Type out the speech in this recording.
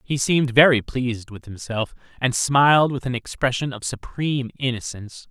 He seemed very pleased with himself and smiled with an expression of supreme innocence.